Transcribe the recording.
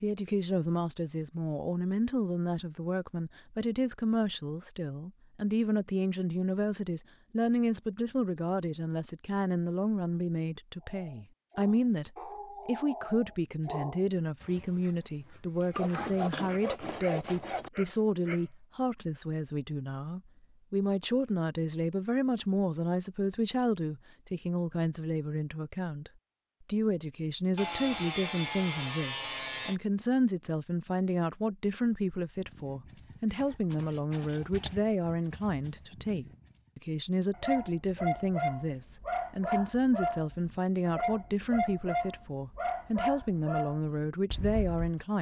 The education of the masters is more ornamental than that of the workman, but it is commercial still, and even at the ancient universities, learning is but little regarded unless it can in the long run be made to pay. I mean that, if we could be contented in a free community to work in the same hurried, dirty, disorderly, heartless way as we do now, we might shorten our day's labour very much more than I suppose we shall do, taking all kinds of labour into account. Due education is a totally different thing from this, and concerns itself in finding out what different people are fit for, and helping them along the road which they are inclined to take. Education is a totally different thing from this, and concerns itself in finding out what different people are fit for, and helping them along the road which they are inclined